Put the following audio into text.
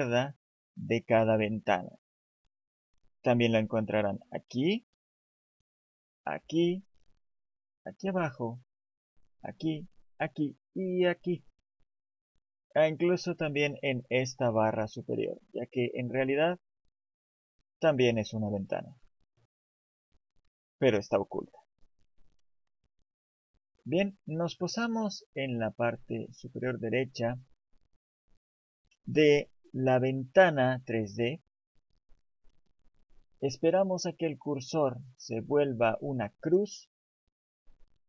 de cada ventana. También lo encontrarán aquí, aquí, aquí abajo, aquí, aquí y aquí. Incluso también en esta barra superior, ya que en realidad también es una ventana, pero está oculta. Bien, nos posamos en la parte superior derecha de la ventana 3D. Esperamos a que el cursor se vuelva una cruz